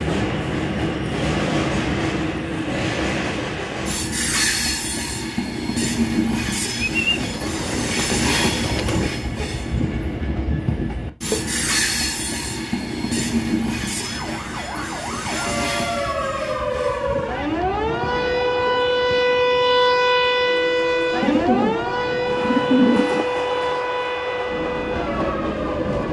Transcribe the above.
(no speech)